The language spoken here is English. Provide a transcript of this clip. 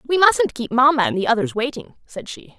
"We mustn't keep Mamma and the others waiting," said she.